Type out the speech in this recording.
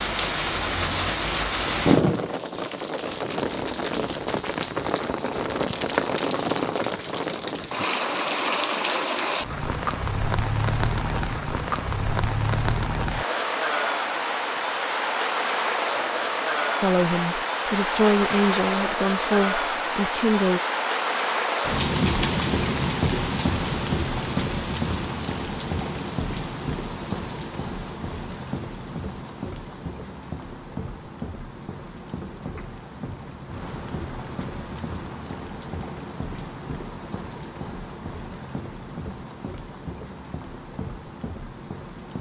Follow him. The destroying angel had gone forth and kindled.